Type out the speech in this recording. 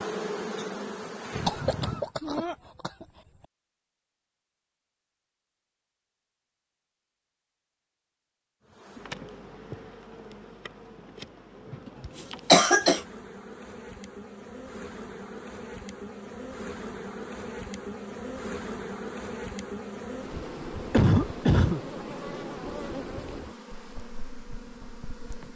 (no speech)